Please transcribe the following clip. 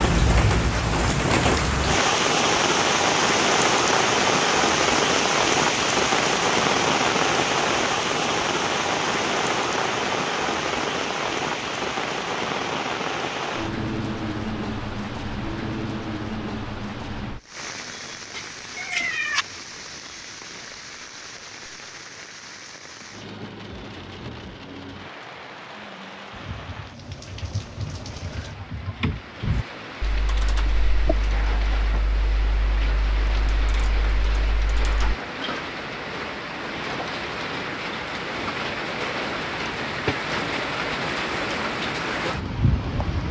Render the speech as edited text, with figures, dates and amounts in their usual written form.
(no speech)